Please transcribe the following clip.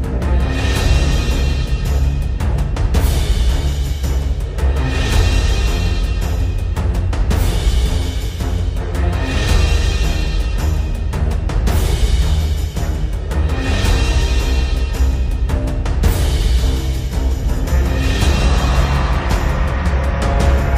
(no speech)